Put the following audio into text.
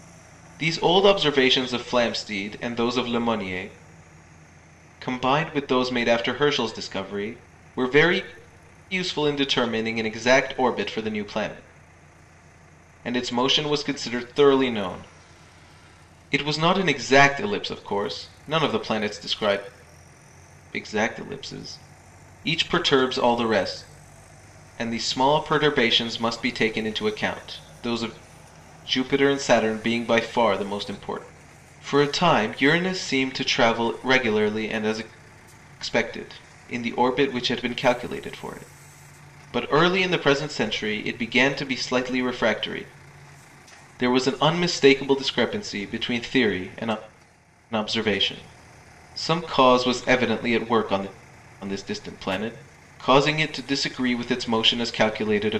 These old observations of Flamsteed and those of Lemonnier, combined with those made after Herschel's discovery, were very useful in determining an exact orbit for the new planet, and its motion was considered thoroughly known. It was not an exact ellipse, of course. None of the planets describe exact ellipses. Each perturbs all the rest, and these small perturbations must be taken into account, those of Jupiter and Saturn being by far the most important. For a time, Uranus seemed to travel regularly and as expected, in the orbit which had been calculated for it. But early in the present century, it began to be slightly refractory. There was an unmistakable discrepancy between theory and observation. Some cause was evidently at work on this distant planet, causing it to disagree with its motion as calculated